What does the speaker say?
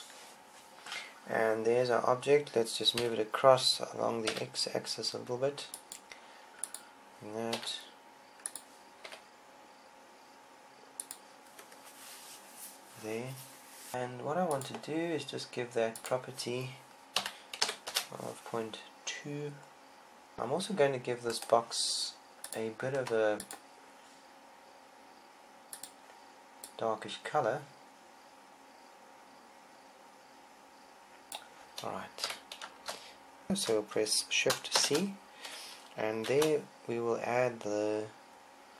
And there's our object. Let's just move it across along the x-axis a little bit. And that. There. And what I want to do is just give that property of 0.2. I'm also going to give this box a bit of a darkish color. Alright, so we'll press Shift C, and there we will add the